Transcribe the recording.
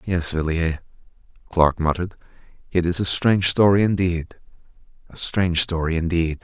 "Yes, Villiers," Clark muttered. "It is a strange story indeed. A strange story indeed."